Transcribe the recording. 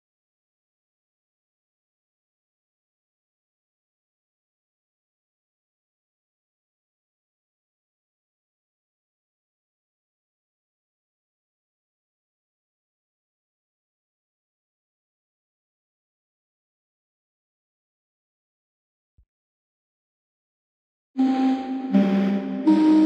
(no speech)